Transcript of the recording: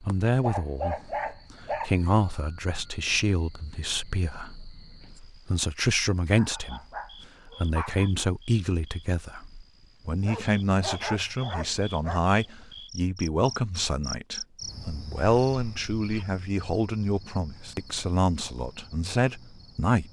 And therewithal King Arthur dressed his shield and his spear, and Sir Tristram against him, and they came so eagerly together. When he came nigh Sir Tristram, he said on high, Ye be welcome, Sir Knight, and well and truly have ye holden your promise. Sir Lancelot, and said, Knight,